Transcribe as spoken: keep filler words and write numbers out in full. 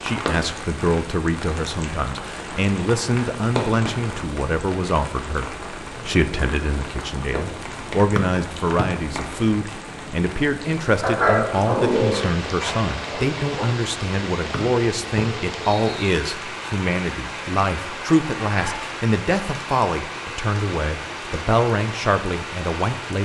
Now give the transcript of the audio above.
She asked the girl to read to her sometimes, and listened unblenching to whatever was offered her. She attended in the kitchen daily, organized varieties of food, and appeared interested in all that concerned her son. They don't understand what a glorious thing it all is. Humanity, life, truth at last. In the death of folly, it turned away. The bell rang sharply, and a white lady